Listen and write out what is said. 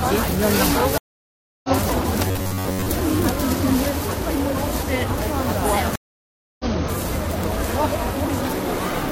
(no speech)